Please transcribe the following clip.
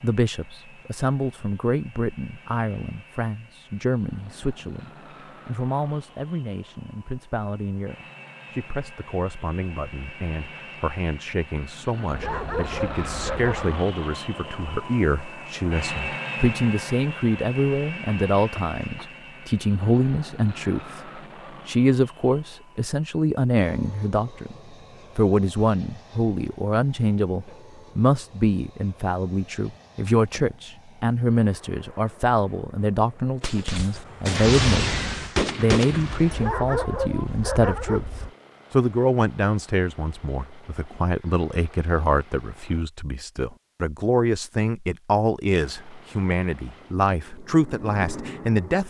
The bishops, assembled from Great Britain, Ireland, France, Germany, Switzerland, and from almost every nation and principality in Europe. She pressed the corresponding button, and, her hands shaking so much that she could scarcely hold the receiver to her ear, she listened. Preaching the same creed everywhere and at all times, teaching holiness and truth. She is, of course, essentially unerring in her doctrine, for what is one, holy or unchangeable, must be infallibly true. If your church and her ministers are fallible in their doctrinal teachings, as they admit, they may be preaching falsehood to you instead of truth. So the girl went downstairs once more, with a quiet little ache at her heart that refused to be still. What a glorious thing it all is. Humanity, life, truth at last, and the death